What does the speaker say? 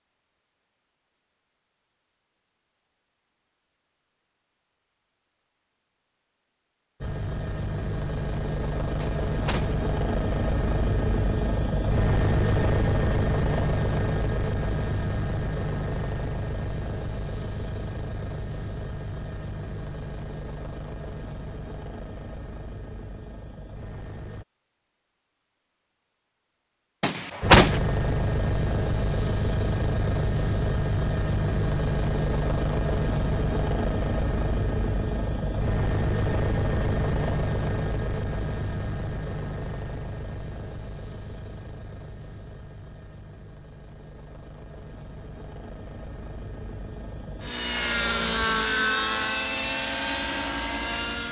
(no speech)